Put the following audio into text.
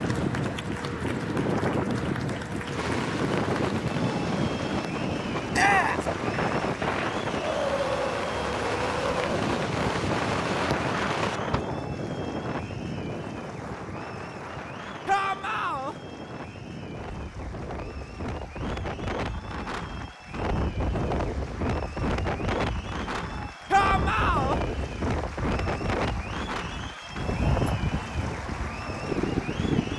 (no speech)